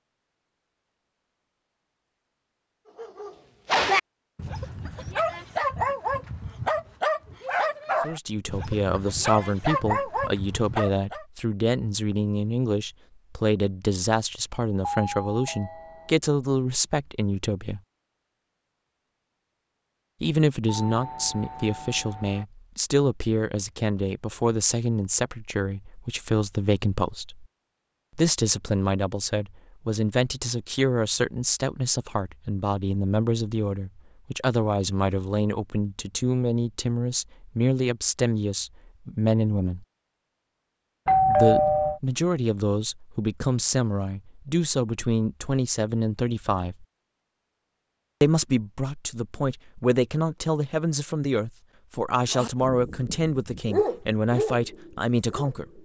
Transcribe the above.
First utopia of the sovereign people, a utopia that, through Danton's reading in English, played a disastrous part in the French Revolution, gets a little respect in Utopia. Even if it does not the official may still appear as a candidate before the second and separate jury which fills the vacant post. This discipline, my double said, was invented to secure a certain stoutness of heart and body in the members of the order, which otherwise might have lain open to too many timorous, merely abstemious men and women. The majority of those who become samurai do so between 27 and 35. They must be brought to the point where they cannot tell the heavens from the earth, for I shall tomorrow contend with the king, and when I fight, I mean to conquer.